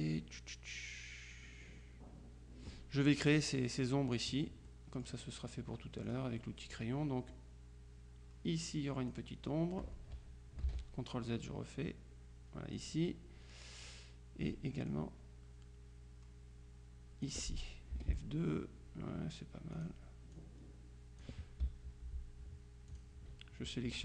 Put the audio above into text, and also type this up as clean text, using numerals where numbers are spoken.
Et je vais créer ces ombres ici, comme ça ce sera fait pour tout à l'heure avec l'outil crayon. Donc ici il y aura une petite ombre, CTRL Z je refais, voilà ici, et également ici, F2, ouais, c'est pas mal. Je sélectionne